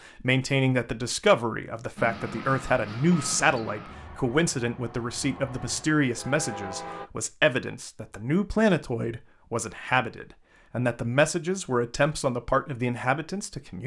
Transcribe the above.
maintaining that the discovery of the fact that the Earth had a new satellite coincident with the receipt of the mysterious messages was evidence that the new planetoid was inhabited, and that the messages were attempts on the part of the inhabitants to communicate